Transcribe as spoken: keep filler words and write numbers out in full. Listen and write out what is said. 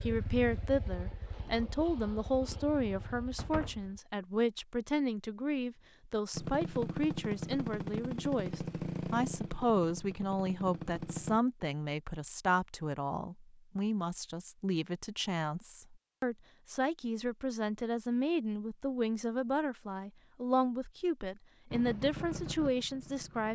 He repaired thither, and told them the whole story of her misfortunes, at which, pretending to grieve, those spiteful creatures inwardly rejoiced. "I suppose we can only hope that something may put a stop to it all. We must just leave it to chance." Psyche is represented as a maiden with the wings of a butterfly, along with Cupid, in the different situations described